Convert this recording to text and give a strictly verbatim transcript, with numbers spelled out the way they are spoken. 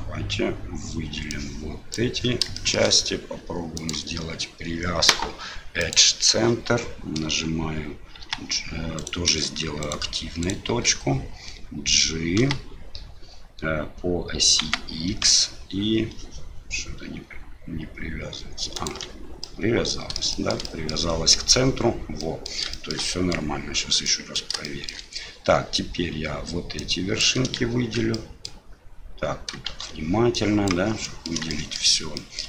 Давайте выделим вот эти части, попробуем сделать привязку Edge Center. Нажимаю, тоже сделаю активную точку G по оси X и что-то не, не привязывается. А, привязалось, да, привязалось к центру. Вот, то есть все нормально. Сейчас еще раз проверим. Так, теперь я вот эти вершинки выделю. Так, тут внимательно, да, чтобы выделить все.